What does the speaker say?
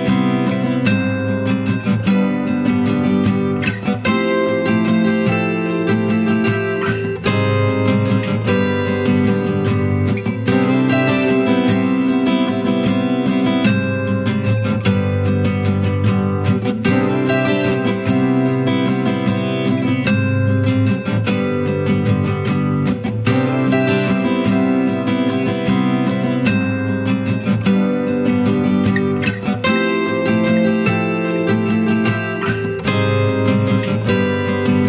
(no speech)